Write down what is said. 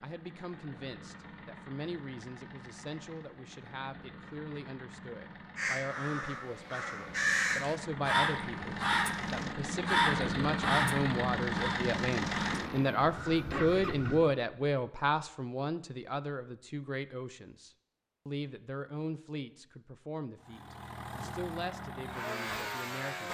I had become convinced that for many reasons it was essential that we should have it clearly understood, by our own people especially, but also by other peoples, that the Pacific was as much our home waters as the Atlantic, and that our fleet could and would at will pass from one to the other of the two great oceans. They believed that their own fleets could perform the feat, and still less did they believe that the American